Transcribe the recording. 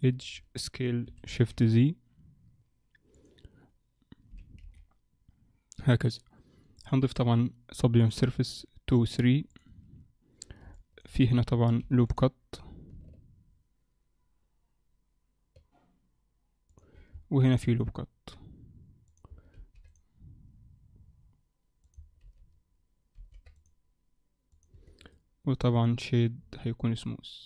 edge scale shift Z هكذا. هنضيف طبعا sublime surface 2 3. في هنا طبعا loop cut، وهنا في loop cut. وطبعا shade هيكون smooth.